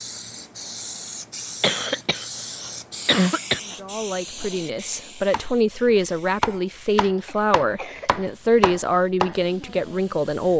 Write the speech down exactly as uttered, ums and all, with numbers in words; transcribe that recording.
Doll-like prettiness, but at twenty-three is a rapidly fading flower, and at thirty is already beginning to get wrinkled and old.